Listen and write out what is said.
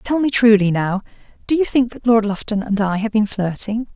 Tell me truly now, do you think that Lord Lufton and I have been flirting?